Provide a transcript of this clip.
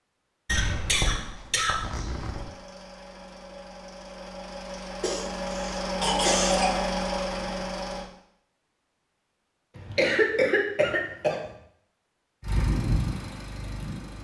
(no speech)